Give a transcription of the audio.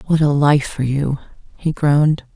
"What a life for you," he groaned.